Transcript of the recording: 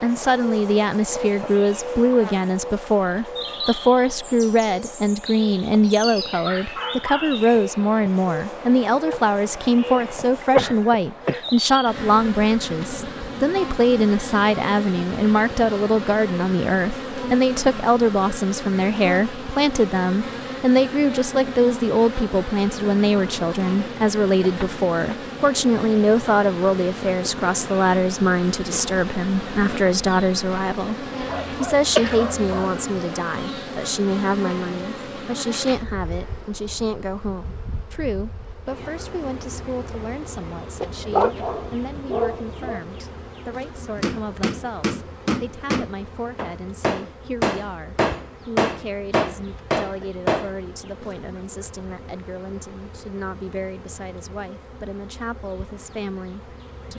and suddenly the atmosphere grew as blue again as before. The forest grew red and green and yellow-colored. The cover rose more and more, and the elderflowers came forth so fresh and white and shot up long branches. Then they played in a side avenue and marked out a little garden on the earth. And they took elder blossoms from their hair, planted them, and they grew just like those the old people planted when they were children, as related before. Fortunately, no thought of worldly affairs crossed the latter's mind to disturb him after his daughter's arrival. He says she hates me and wants me to die, that she may have my money, but she shan't have it, and she shan't go home. True, but first we went to school to learn somewhat, said she, and then we were confirmed. The right sort come of themselves. They tap at my forehead and say, "Here we are." Love carried his delegated authority to the point of insisting that Edgar Linton should not be buried beside his wife, but in the chapel with his family,